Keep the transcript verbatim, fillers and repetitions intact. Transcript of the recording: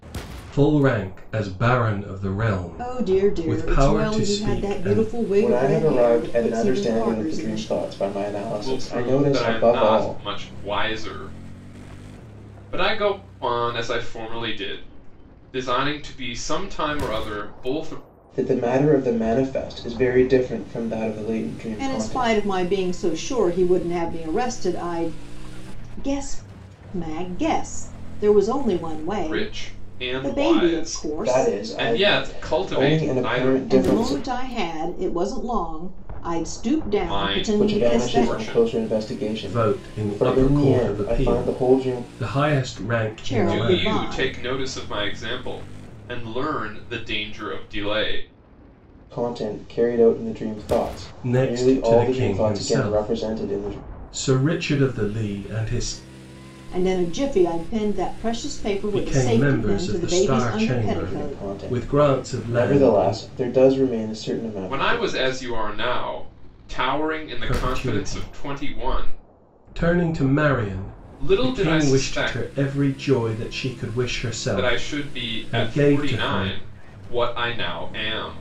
full rank as Baron of the realm. Oh dear, dear. With power well to speak. Had that beautiful wig when I have arrived at an understanding of the dream's thoughts by my analysis, I notice above all not much wiser. But I go on as I formerly did, designing to be sometime or other both that the matter of the manifest is very different from that of the latent dream content. And in spite of my being so sure he wouldn't have me arrested, I guess, Mag, guess. There was only one way. Rich and the baby, wise. Of course. That is, and I yet cultivating an apparent difference. And the moment I had, it wasn't long, I'd stoop down, Mind. pretending to kiss that. Which closer investigation. Vote in the but upper in the court end, of appeal. I find the whole dream. The highest rank. Do you take notice of my example and learn the danger of delay? Content carried out in the dream thoughts. Next Nearly to all the, the dream thoughts himself. Again represented in the dream. Sir Richard of the Lee and his. And in a jiffy, I pinned that precious paper with the safety pin to the, the baby's under petticoat. With grants of land. Nevertheless, there does remain a certain amount. When I was as you are now, towering in the confidence of twenty-one, turning to Marion, little did I wished her every joy that she could wish herself, that I should be at forty-nine what I now am.